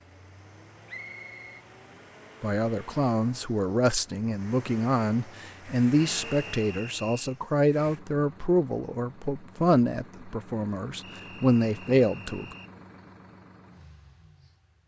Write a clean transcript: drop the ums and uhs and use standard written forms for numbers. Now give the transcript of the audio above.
by other clowns who were resting and looking on, and these spectators also cried out their approval or poked fun at the performers when they failed to.